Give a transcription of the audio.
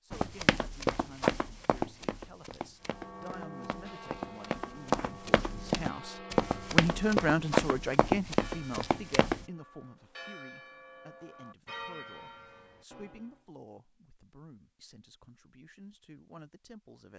So again, in the time of the conspiracy of Caliphus, Dion was meditating one evening in the bed of his house, when he turned round and saw a gigantic female figure, in the form of a Fury, at the end of the corridor, sweeping the floor with a broom. He sent his contributions to one of the temples of